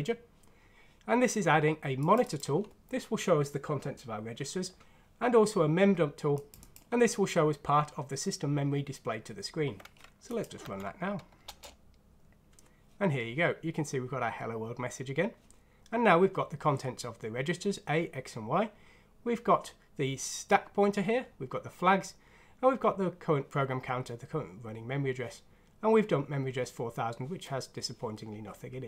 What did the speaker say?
And this is adding a monitor tool. This will show us the contents of our registers, and also a memdump tool, and this will show us part of the system memory displayed to the screen. So let's just run that now. And here you go. You can see we've got our hello world message again. And now we've got the contents of the registers A, X and Y. We've got the stack pointer here, we've got the flags, and we've got the current program counter, the current running memory address, and we've dumped memory address 4000, which has disappointingly nothing in it.